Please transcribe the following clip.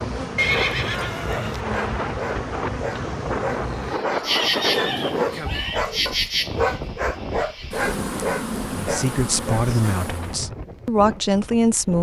Secret spot in the mountains. Rock gently and smooth.